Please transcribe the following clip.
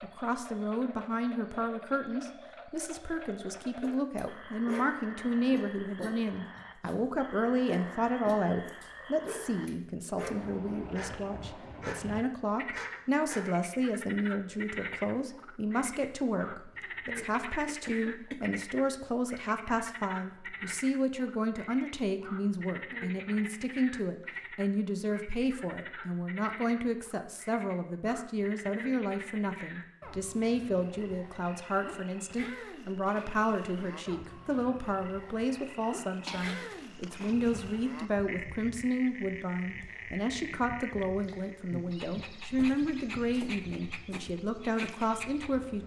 Across the road, behind her parlor curtains, Mrs. Perkins was keeping lookout and remarking to a neighbor who had run in. I woke up early and thought it all out. Let's see, consulting her wristwatch. It's 9 o'clock. Now, said Leslie as the meal drew to a close, we must get to work. It's 2:30 and the stores close at 5:30. You see, what you're going to undertake means work, and it means sticking to it, and you deserve pay for it, and we're not going to accept several of the best years out of your life for nothing. Dismay filled Julia Cloud's heart for an instant and brought a pallor to her cheek. The little parlor blazed with fall sunshine, its windows wreathed about with crimsoning woodbine, and as she caught the glow and glint from the window, she remembered the gray evening when she had looked out across into her future